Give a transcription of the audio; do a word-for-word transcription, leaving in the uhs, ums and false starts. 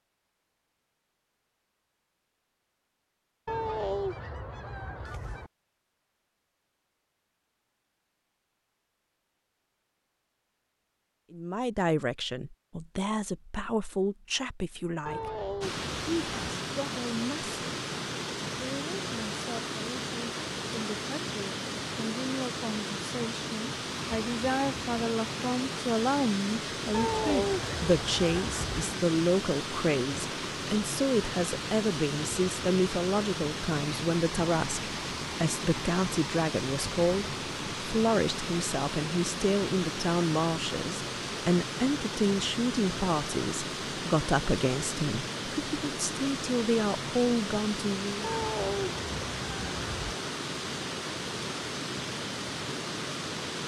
In my direction. Well, there's a powerful trap, if you like. He has got a muscle. The arrangements of everything in the country continue a conversation. I desire Father Lafont to allow me a retreat. The chase is the local craze, and so it has ever been since the mythological times when the Tarasque, as the county dragon was called, flourished himself and his tail in the town marshes, and entertained shooting parties got up against him. Could you not stay till they are all gone to war?